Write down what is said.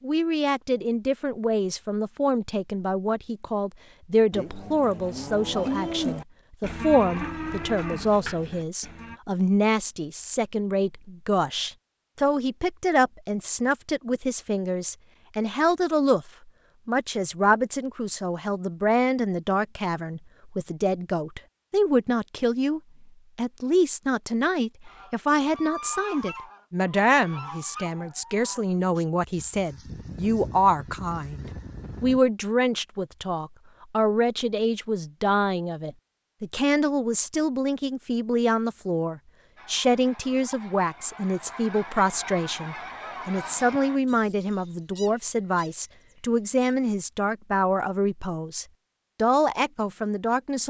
We reacted in different ways from the form taken by what he called their deplorable social action, the form, the term was also his, of nasty second-rate gush. So he picked it up and snuffed it with his fingers and held it aloof, much as Robinson Crusoe held the brand in the dark cavern with the dead goat. "They would not kill you, at least not to-night, if I had not signed it." "Madame," he stammered, scarcely knowing what he said, "you are kind." We were drenched with talk. Our wretched age was dying of it. The candle was still blinking feebly on the floor, shedding tears of wax in its feeble prostration, and it suddenly reminded him of the dwarf's advice to examine his dark bower of repose. Dull echo from the darkness